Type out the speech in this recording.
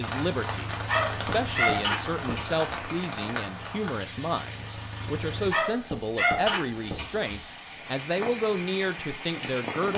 is liberty, especially in certain self-pleasing and humorous minds, which are so sensible of every restraint, as they will go near to think their girdle